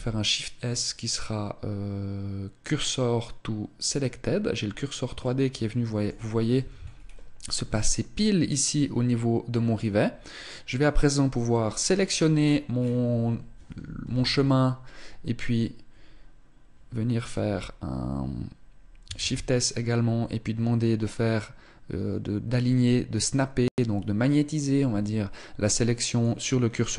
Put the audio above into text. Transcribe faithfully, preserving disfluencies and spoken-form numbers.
faire un Shift S qui sera euh, Cursor to Selected. J'ai le curseur trois D qui est venu, vous voyez, vous voyez, se passer pile ici au niveau de mon rivet. Je vais à présent pouvoir sélectionner mon, mon chemin et puis venir faire un Shift S également et puis demander de faire euh, d'aligner, de, de snapper, donc de magnétiser, on va dire, la sélection sur le curseur